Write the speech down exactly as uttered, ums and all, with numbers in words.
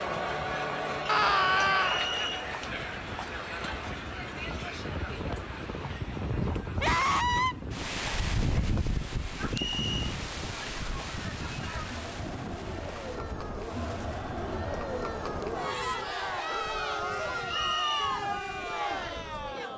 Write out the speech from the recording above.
(no speech)